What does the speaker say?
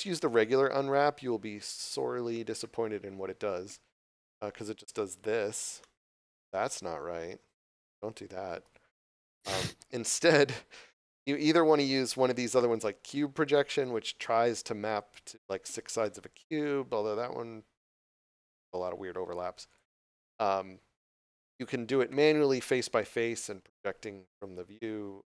just use the regular unwrap, you will be sorely disappointed in what it does. Because it just does this. That's not right. Don't do that. Instead, you either want to use one of these other ones like cube projection, which tries to map to like 6 sides of a cube, although that one, a lot of weird overlaps. You can do it manually face by face and projecting from the view.